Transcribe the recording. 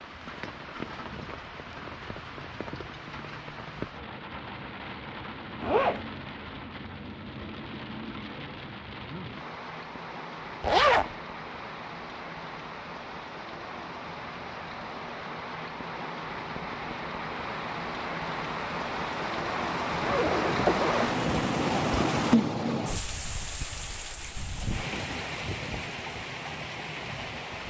(no speech)